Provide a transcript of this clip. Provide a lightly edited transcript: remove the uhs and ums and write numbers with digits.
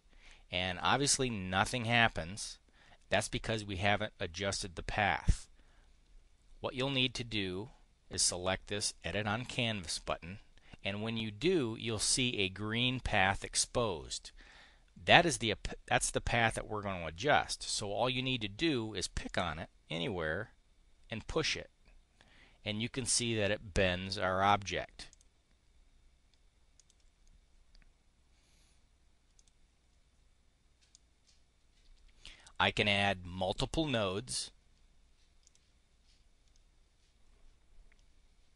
and obviously nothing happens, that's because we haven't adjusted the path. What you'll need to do is select this Edit on Canvas button, and when you do, you'll see a green path exposed. That's the path that we're going to adjust. So all you need to do is pick on it anywhere and push it, and you can see that it bends our object. I can add multiple nodes.